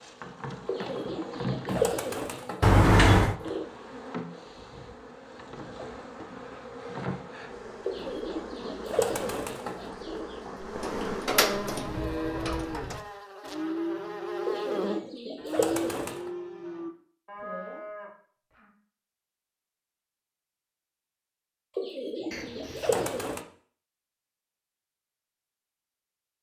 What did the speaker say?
(no speech)